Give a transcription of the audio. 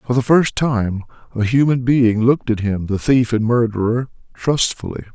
For the first time, a human being looked at him, the thief and murderer, trustfully.